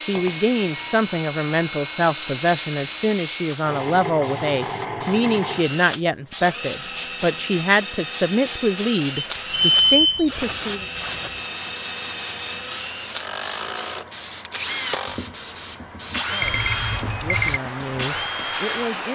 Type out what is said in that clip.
She regains something of her mental self-possession as soon as she is on a level with A, meaning she had not yet inspected, but she had to submit to his lead, distinctly perceiving. Looking on me, it was